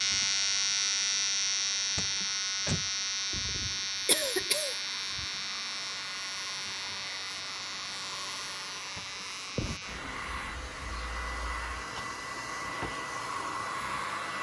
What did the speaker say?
(no speech)